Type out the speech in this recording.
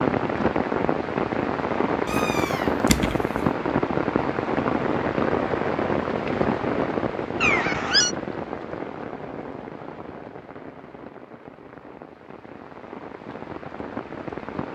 (no speech)